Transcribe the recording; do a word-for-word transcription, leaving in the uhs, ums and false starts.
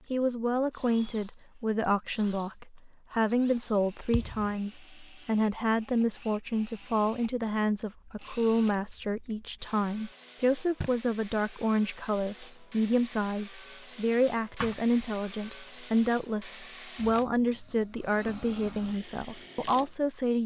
He was well acquainted with the auction block, having been sold three times, and had had the misfortune to fall into the hands of a cruel master each time. Joseph was of a dark orange color, medium size, very active and intelligent, and doubtless well understood the art of behaving himself. I will also say to